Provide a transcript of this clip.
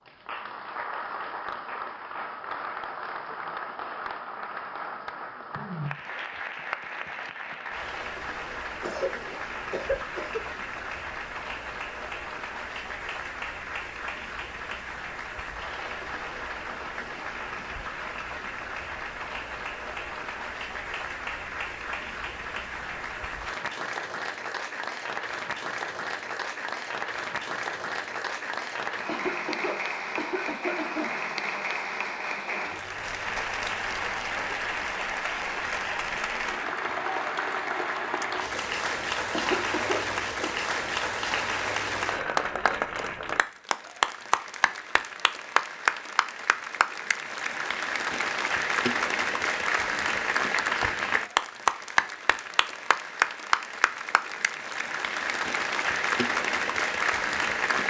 (no speech)